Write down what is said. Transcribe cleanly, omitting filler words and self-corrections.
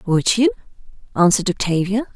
"Would you?" answered Octavia,